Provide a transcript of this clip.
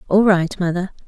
"All right, Mother."